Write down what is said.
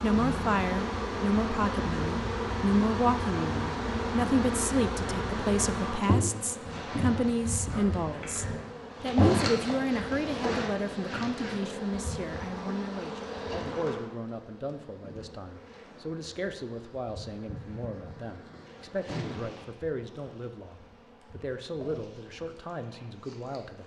No more fire, no more pocket money, no more walking room, nothing but sleep to take the place of repasts, companies, and balls. That means that if you are in a hurry to have the letter from the Comte de Guiche for Monsieur, I have won my wager. All the boys were grown up and done for by this time, so it is scarcely worthwhile saying anything more about them. Expecting is right, for fairies don't live long, but they are so little that a short time seems a good while to them.